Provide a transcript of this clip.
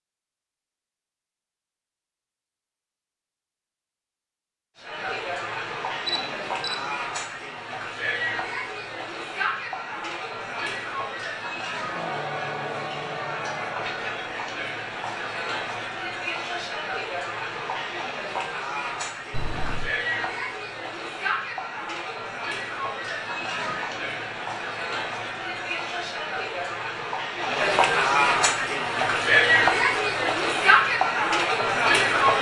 (no speech)